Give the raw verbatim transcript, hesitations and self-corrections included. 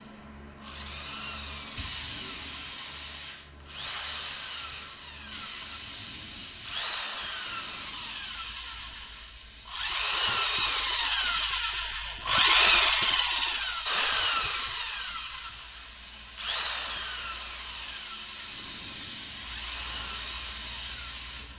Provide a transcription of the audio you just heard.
(no speech)